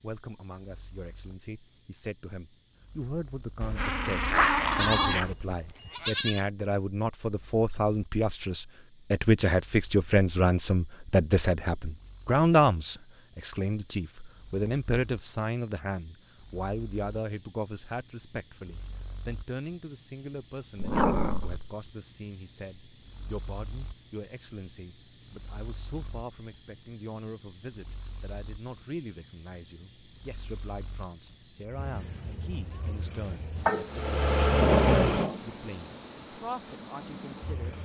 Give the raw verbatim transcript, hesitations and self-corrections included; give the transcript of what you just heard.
Welcome among us, Your Excellency, he said to him. You heard what the Khan just said, and also my reply. Let me add that I would not for the four thousand piastres at which I had fixed your friend's ransom that this had happened. Ground arms! Exclaimed the chief, with an imperative sign of the hand, while with the other he took off his hat respectfully. Then turning to the singular personage who had caused this scene, he said, Your pardon, Your Excellency, but I was so far from expecting the honor of a visit that I did not really recognize you. Yes, replied Franz, here I am, and he, in his turn, had the plain. Prophet ought to consider